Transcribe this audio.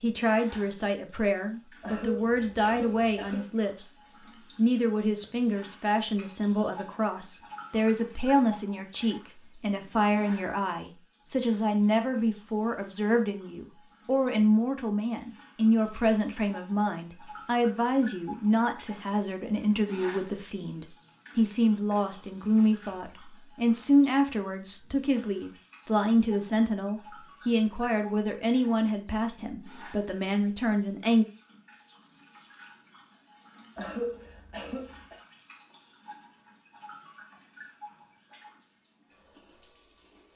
He tried to recite a prayer, but the words died away on his lips. Neither would his fingers fashion the symbol of a cross. "There is a paleness in your cheek, and a fire in your eye, such as I never before observed in you, or in mortal man. In your present frame of mind, I advise you not to hazard an interview with the fiend." He seemed lost in gloomy thought, and soon afterwards took his leave. Flying to the sentinel, he inquired whether any one had passed him, but the man returned in anger.